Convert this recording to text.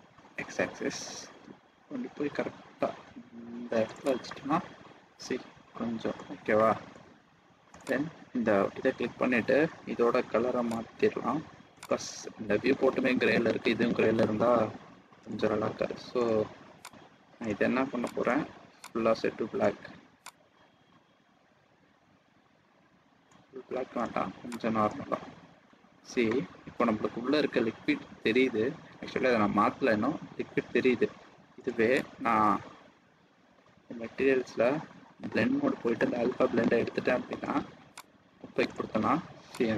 x-axis கொண்டு போய் கரெக்டாக இந்த இடத்துல வச்சுட்டோம்னா சரி கொஞ்சம் ஓகேவா. தென் இந்த இதை கிளிக் பண்ணிவிட்டு இதோட கலரை மாற்றிடலாம். ப்ளஸ் இந்த வியூ போட்டுமே கிரேயில் இருக்குது, இதுவும் கிரேயில் இருந்தால் கொஞ்சம் நல்லா இருக்காது. ஸோ நான் இதை என்ன பண்ண போகிறேன், ஃபுல்லாக set to black. Full black வேண்டாம், கொஞ்சம் நார்மலாக. சரி இப்போ நம்மளுக்கு உள்ளே இருக்க லிக்விட் தெரியுது. ஆக்சுவலி அதை நான் மாற்றல, இன்னும் லிக்விட் தெரியுது. இதுவே நான் மெட்டீரியல்ஸில் பிளெண்ட் மோட் போயிட்டு அந்த ஆல்ஃபா பிளெண்டை எடுத்துட்டேன் அப்படின்னா இப்போ கொடுத்தேன்னா